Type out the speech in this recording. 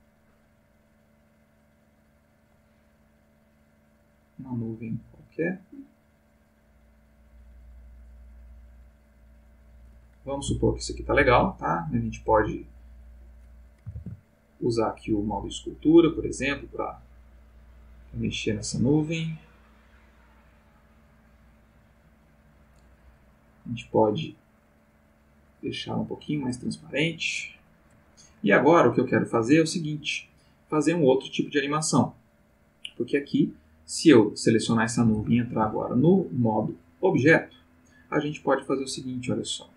Not moving. Ok. Vamos supor que isso aqui está legal, tá? A gente pode usar aqui o modo escultura, por exemplo, para mexer nessa nuvem. A gente pode deixar um pouquinho mais transparente. E agora o que eu quero fazer é o seguinte, fazer um outro tipo de animação. Porque aqui, se eu selecionar essa nuvem e entrar agora no modo objeto, a gente pode fazer o seguinte, olha só.